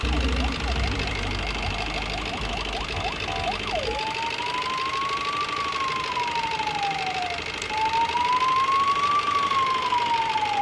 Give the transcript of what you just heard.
(no speech)